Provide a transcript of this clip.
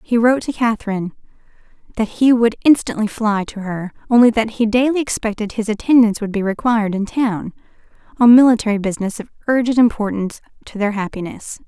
He wrote to Catherine that he would instantly fly to her, only that he daily expected his attendance would be required in town, on military business of urgent importance to their happiness.